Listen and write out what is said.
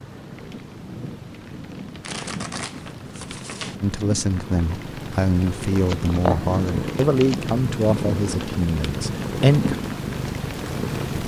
And to listen to them, I only feel the more horror. Waverley come to offer his opinions. And